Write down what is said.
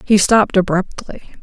He stopped abruptly.